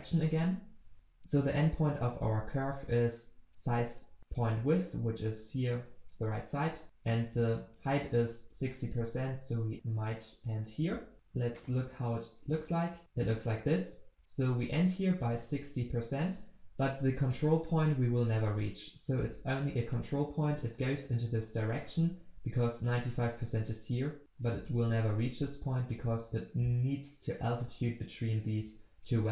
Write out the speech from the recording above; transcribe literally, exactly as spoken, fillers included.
again. So the endpoint of our curve is size point width, which is here the right side, and the height is sixty percent, so we might end here. Let's look how it looks like. It looks like this. So we end here by sixty percent, but the control point we will never reach. So it's only a control point. It goes into this direction because ninety-five percent is here, but it will never reach this point because it needs to altitude between these two values.